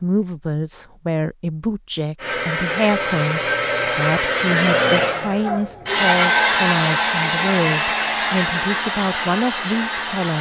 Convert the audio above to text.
movables were a boot jack and a hair comb, but he had the finest false collars in the world, and it is about one of these collars